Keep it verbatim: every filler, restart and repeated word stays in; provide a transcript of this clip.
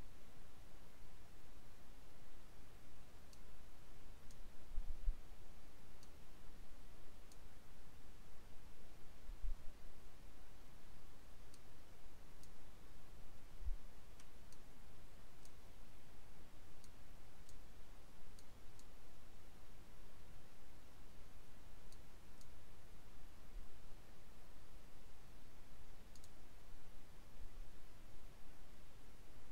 (no speech)